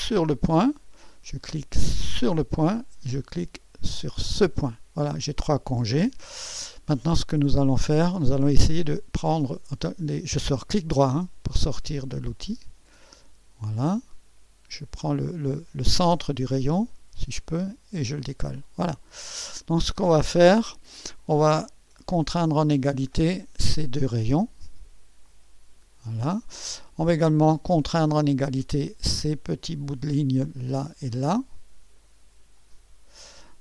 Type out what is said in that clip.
sur le point, je clique sur le point, je clique sur ce point. Voilà, j'ai 3 congés. Maintenant, ce que nous allons faire, nous allons essayer de prendre, je sors clic droit pour sortir de l'outil. Voilà, je prends le centre du rayon, si je peux, et je le décolle. Voilà. Donc, ce qu'on va faire, on va contraindre en égalité ces 2 rayons. Voilà. On va également contraindre en égalité ces petits bouts de ligne là et là.